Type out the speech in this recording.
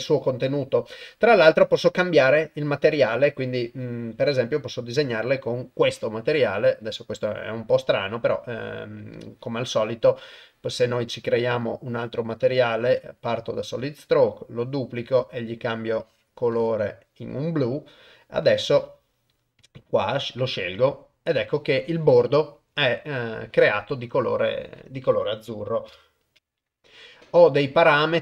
suo contenuto. Tra l'altro posso cambiare il materiale, quindi per esempio posso disegnarle con questo materiale. Adesso questo è un po' strano, però come al solito se noi ci creiamo un altro materiale, parto da Solid Stroke, lo duplico e gli cambio colore in un blu. Adesso qua lo scelgo ed ecco che il bordo è creato di colore azzurro. Ho dei parametri